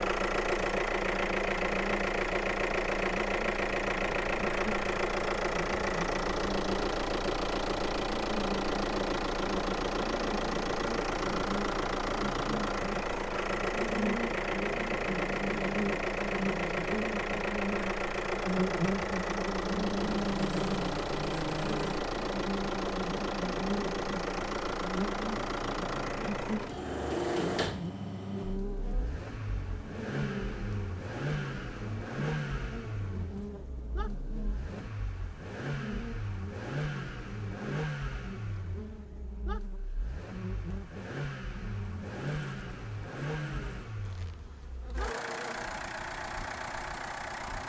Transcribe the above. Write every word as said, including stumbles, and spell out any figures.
(no speech)